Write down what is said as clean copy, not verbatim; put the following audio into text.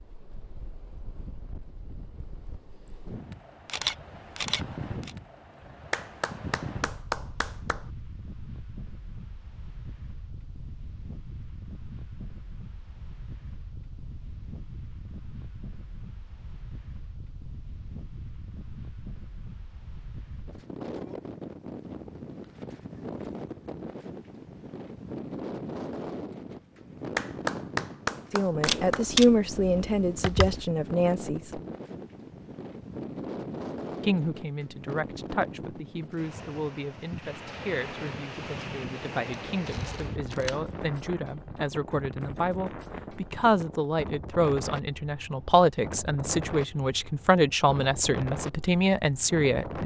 At this humorously intended suggestion of Nancy's. King, who came into direct touch with the Hebrews, it will be of interest here to review the history of the divided kingdoms of Israel and Judah, as recorded in the Bible, because of the light it throws on international politics and the situation which confronted Shalmaneser in Mesopotamia and Syria